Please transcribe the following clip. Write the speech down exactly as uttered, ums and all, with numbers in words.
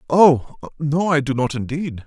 Oh, no, I do not indeed.